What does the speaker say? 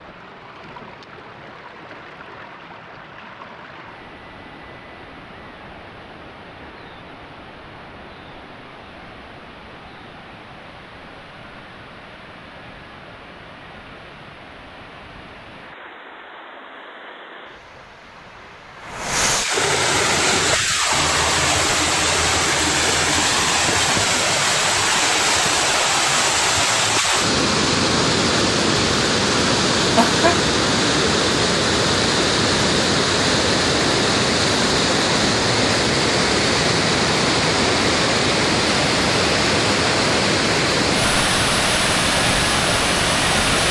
(no speech)